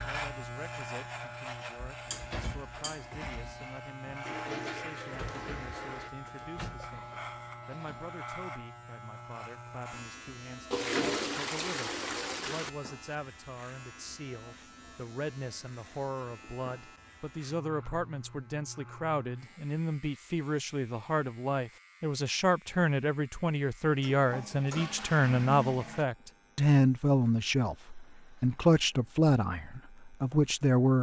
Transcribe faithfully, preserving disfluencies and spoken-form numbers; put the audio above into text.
all that is requisite, continued Yorick, is to apprise Didius and let him manage a conversation after dinner so as to introduce this thing. Then my brother Toby, cried my father, clapping his two hands together, will deliver. Blood was its avatar and its seal, the redness and the horror of blood. But these other apartments were densely crowded, and in them beat feverishly the heart of life. There was a sharp turn at every twenty or thirty yards, and at each turn a novel effect. His hand fell on the shelf, and clutched a flat iron, of which there were